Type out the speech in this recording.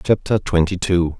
Chapter 22.